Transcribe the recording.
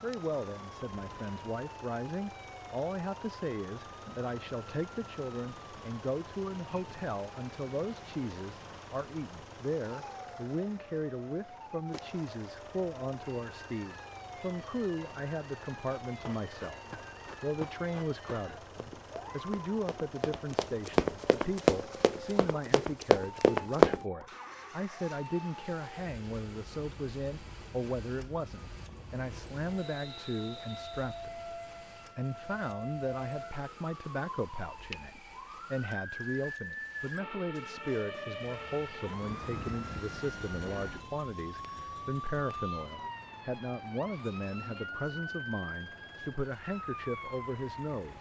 "Very well, then," said my friend's wife, rising. "All I have to say is, that I shall take the children and go to an hotel until those cheeses are eaten." There the wind carried a whiff from the cheeses full onto our steed. From crew I had the compartment to myself, though the train was crowded. As we drew up at the different stations, the people, seeing my empty carriage, would rush for it. I said I didn't care a hang whether the soap was in or whether it wasn't, and I slammed the bag to and strapped it, and found that I had packed my tobacco pouch in it, and had to reopen it. But methylated spirit is more wholesome when taken into the system in large quantities than paraffin oil. Had not one of the men had the presence of mind to put a handkerchief over his nose,